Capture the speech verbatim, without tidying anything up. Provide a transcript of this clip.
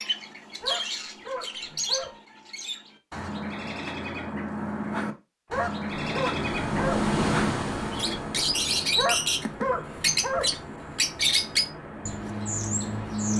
(no speech)